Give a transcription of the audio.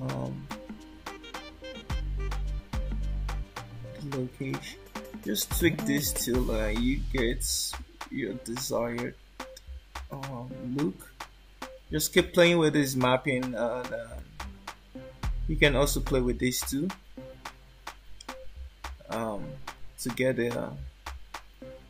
location. Just tweak this till you get your desired look. Just keep playing with this mapping, and you can also play with this too to get